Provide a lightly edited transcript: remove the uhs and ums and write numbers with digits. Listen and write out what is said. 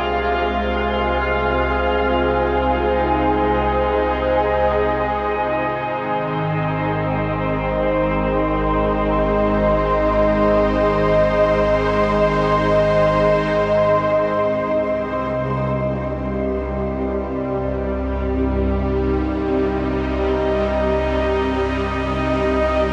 (no speech)